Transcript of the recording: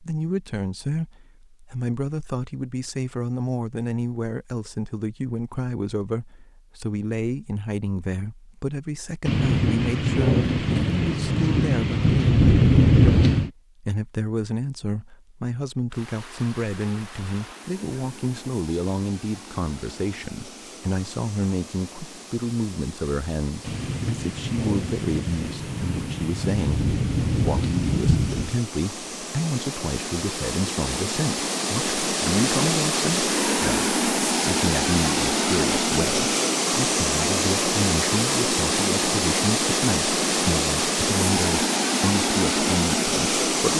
Then you returned, sir, and my brother thought he would be safer on the moor than anywhere else until the hue and cry was over, so we lay in hiding there. But every second night we made sure he was still there behind. And if there was an answer, my husband took out some bread and ate to him. They were walking slowly along in deep conversation, and I saw her making quick little movements of her hands, as if she were very amused at what she was saying. Walking, we listened intently, and once or twice shook his head in strong dissent. "What? Are you coming also?" Looking at me in a curious way. I found that the explanation was salty expeditions at night, smelling at the windows, and to explanation. But